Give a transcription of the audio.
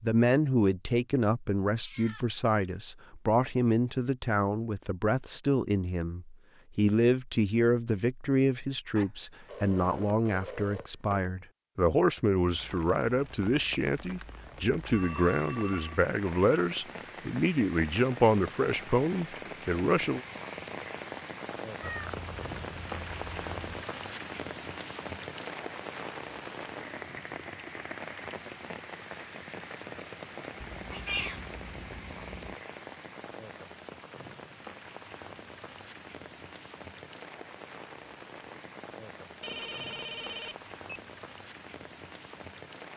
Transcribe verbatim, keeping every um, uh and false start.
The men who had taken up and rescued Brasidas brought him into the town with the breath still in him. He lived to hear of the victory of his troops, and not long after expired. The horseman was to ride up to this shanty, jump to the ground with his bag of letters, immediately jump on the fresh pony, and rush along.